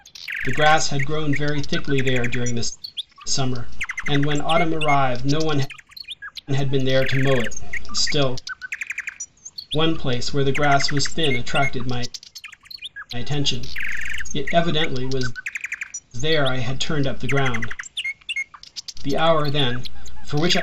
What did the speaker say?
The grass had grown very thickly there during the summer, and when autumn arrived, no one had been there to mow it. Still, one place where the grass was thin attracted my attention. It evidently was there I had turned up the ground. The hour then, for which